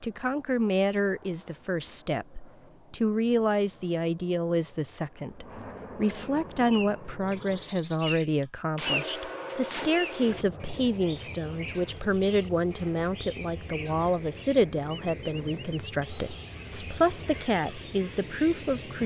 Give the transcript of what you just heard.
To conquer matter is the first step. To realize the ideal is the second. Reflect on what progress has already accomplished. The staircase of paving stones, which permitted one to mount it like the wall of a citadel, had been reconstructed. Plus the cat is the proof of